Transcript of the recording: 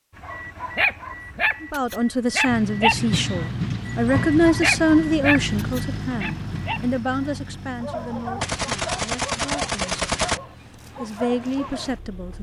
Out onto the sands of the seashore, I recognize the sound of the ocean close at hand, in the boundless expanse of the North Sea. Is vaguely perceptible to